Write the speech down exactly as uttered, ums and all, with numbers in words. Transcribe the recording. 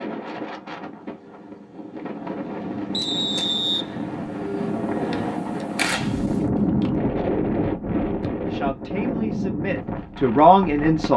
Shall tamely submit to wrong and insult.